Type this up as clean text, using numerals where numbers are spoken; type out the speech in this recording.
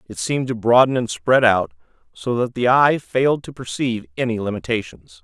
It seemed to broaden and spread out so that the eye failed to perceive any limitations.